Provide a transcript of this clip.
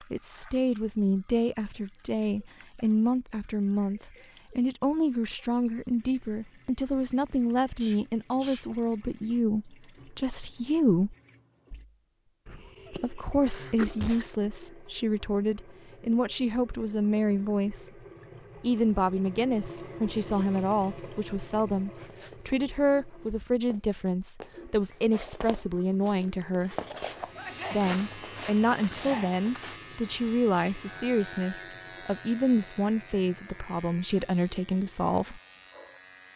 It stayed with me day after day and month after month, and it only grew stronger and deeper until there was nothing left me in all this world but you. Just you. Of course it is useless, she retorted, in what she hoped was a merry voice. Even Bobby McGinnis, when she saw him at all, which was seldom, treated her with a frigid difference that was inexpressibly annoying to her. Then, and not until then, did she realize the seriousness of even this one phase of the problem she had undertaken to solve.